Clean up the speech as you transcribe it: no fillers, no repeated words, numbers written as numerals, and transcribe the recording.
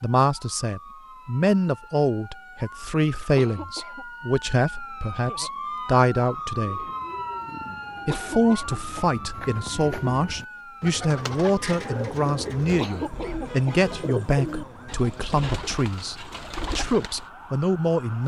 The Master said, "Men of old had 3 failings, which have, perhaps, died out today. If forced to fight in a salt marsh, you should have water and grass near you, and get your back to a clump of trees. Troops are no more enough